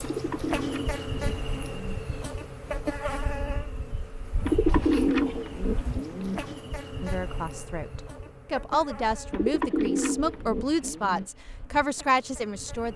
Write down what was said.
Across throat. Pick up all the dust, remove the grease, smoke or blued spots, cover scratches, and restore